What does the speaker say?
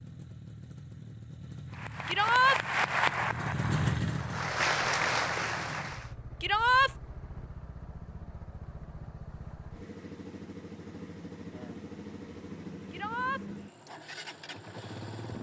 Get off! Get off! Get off!